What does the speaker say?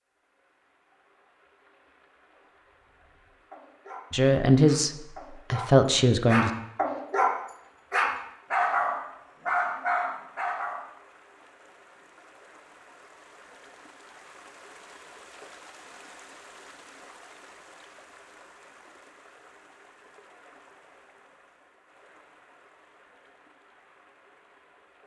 And I felt she was going to...